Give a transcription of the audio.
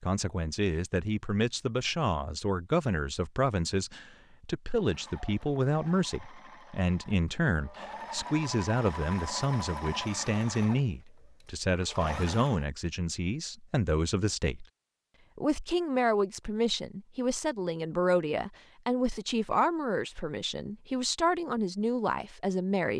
Consequence is that he permits the bashahs, or governors of provinces, to pillage the people without mercy, and in turn squeezes out of them the sums of which he stands in need, to satisfy his own exigencies and those of the state. With King Merowig's permission, he was settling in Barodia, and with the chief armorer's permission, he was starting on his new life as a married